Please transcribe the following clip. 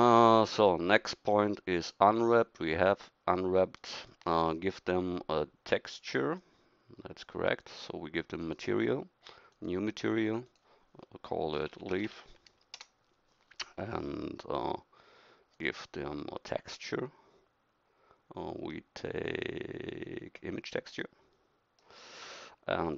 So next point is unwrapped. We have unwrapped, give them a texture. That's correct. So we give them material, new material, call it leaf, and give them a texture. We take image texture, and